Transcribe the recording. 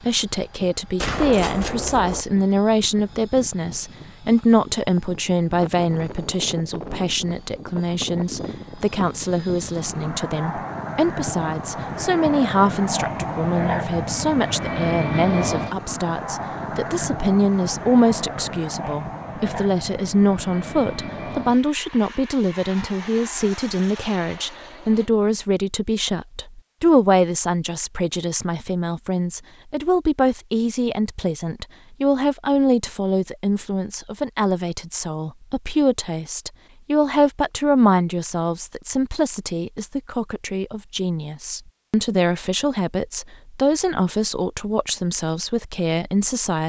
They should take care to be clear and precise in the narration of their business, and not to importune by vain repetitions or passionate declamations the counsellor who is listening to them. And besides, so many half-instructed women have had so much the air and manners of upstarts, that this opinion is almost excusable. If the latter is not on foot, the bundle should not be delivered until he is seated in the carriage, and the door is ready to be shut. Do away this unjust prejudice, my female friends. It will be both easy and pleasant. You will have only to follow the influence of an elevated soul, a pure taste. You will have but to remind yourselves that simplicity is the coquetry of genius. To their official habits, those in office ought to watch themselves with care in society.